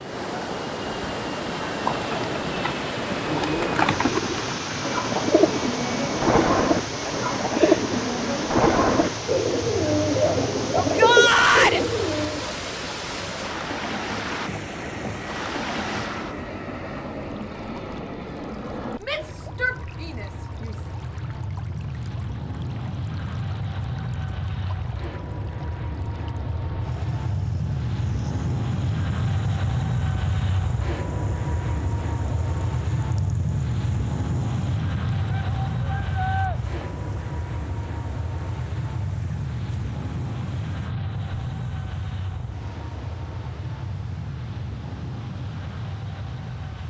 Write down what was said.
(no speech)